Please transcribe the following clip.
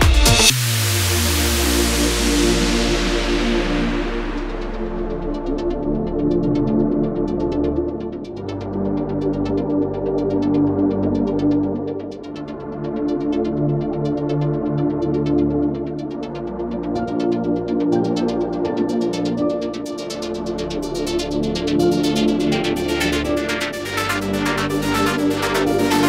(no speech)